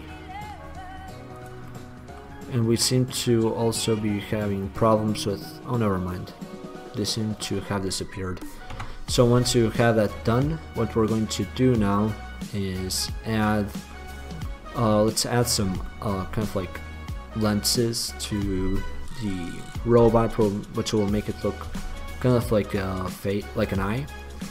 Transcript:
And we seem to also be having problems with, oh never mind, they seem to have disappeared. So once you have that done, what we're going to do now is add, let's add some kind of like lenses to the robot, which will make it look kind of like an eye.